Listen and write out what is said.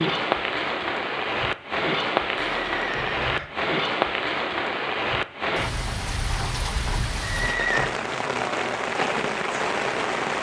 (no speech)